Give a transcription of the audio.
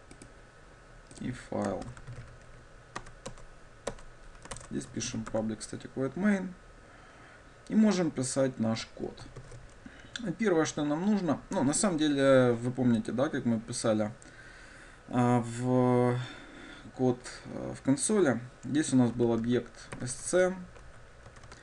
и файл. Здесь пишем public static void main и можем писать наш код. Первое, что нам нужно, ну, на самом деле, вы помните, да, как мы писали в код в консоли. Здесь у нас был объект sc,